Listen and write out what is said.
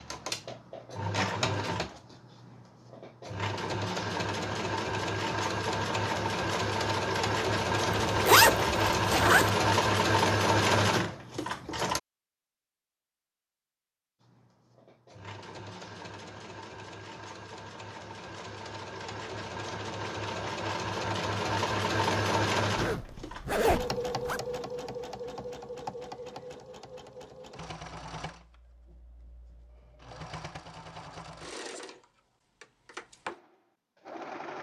(no speech)